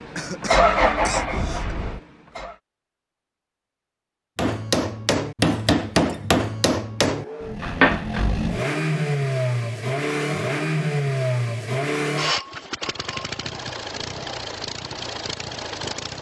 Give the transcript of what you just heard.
(no speech)